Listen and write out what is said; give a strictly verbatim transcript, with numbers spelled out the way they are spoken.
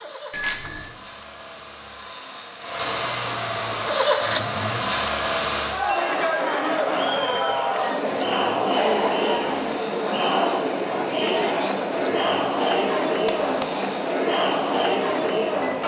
(no speech)